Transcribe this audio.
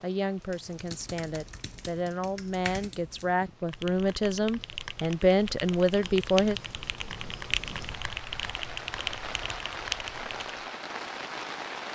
A young person can stand it, but an old man gets racked with rheumatism, and bent and withered before his...